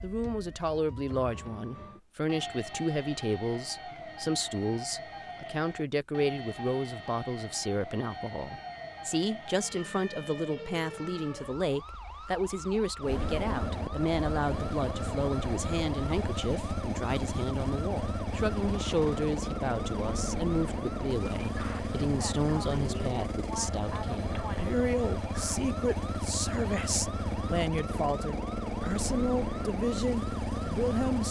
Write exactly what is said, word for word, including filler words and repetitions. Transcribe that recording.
The room was a tolerably large one, furnished with two heavy tables, some stools, a counter decorated with rows of bottles of syrup and alcohol. See, just in front of the little path leading to the lake, that was his nearest way to get out. The man allowed the blood to flow into his hand and handkerchief and dried his hand on the wall. Shrugging his shoulders, he bowed to us and moved quickly away, hitting the stones on his path with his stout cane. Imperial Secret Service, Lanyard faltered. Personal Division, Wilhelm